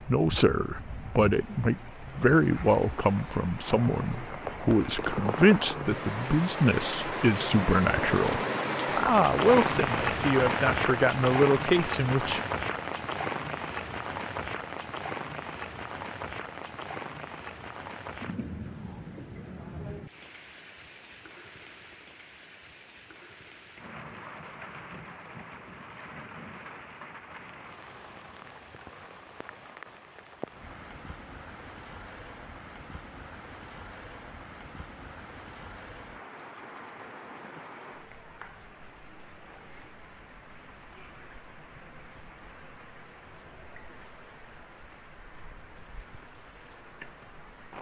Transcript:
No, sir, but it might very well come from someone who is convinced that the business is supernatural. Ah, Wilson, I see you have not forgotten the little case in which...